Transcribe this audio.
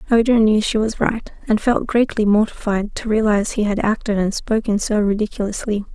Hojo knew she was right, and felt greatly mortified to realize he had acted and spoken so ridiculously.